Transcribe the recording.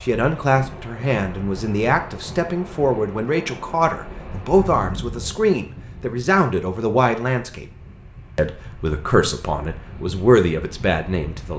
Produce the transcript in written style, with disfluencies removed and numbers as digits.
She had unclasped her hand and was in the act of stepping forward when Rachel caught her in both arms with a scream that resounded over the wide landscape. With a curse upon it, was worthy of its bad name to the